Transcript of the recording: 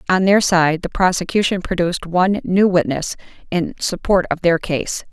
On their side, the prosecution produced one new witness in support of their case.